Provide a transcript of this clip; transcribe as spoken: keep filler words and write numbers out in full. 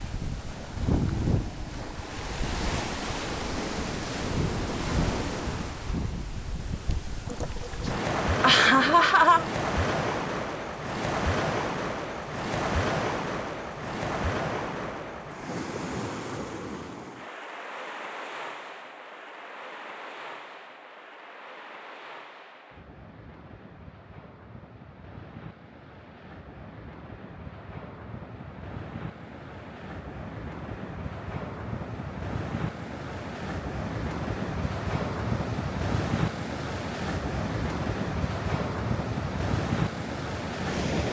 (no speech)